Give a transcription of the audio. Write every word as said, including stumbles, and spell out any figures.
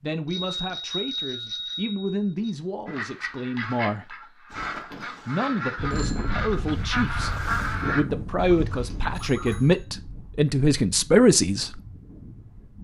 Then we must have traitors, even within these walls, exclaimed Mar. None but the most powerful chiefs would the proud Cospatrick admit into his conspiracies.